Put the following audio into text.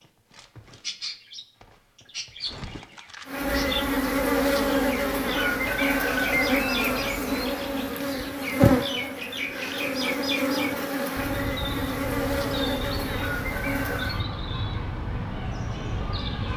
(no speech)